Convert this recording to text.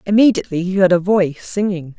Immediately he heard a voice singing.